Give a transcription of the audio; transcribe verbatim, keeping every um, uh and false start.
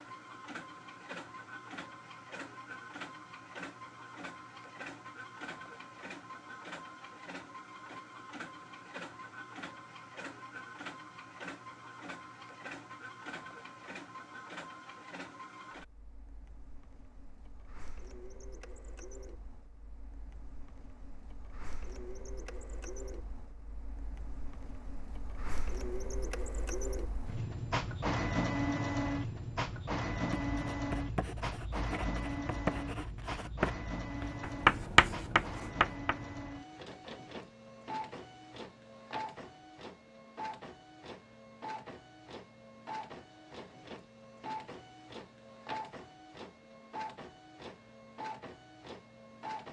(no speech)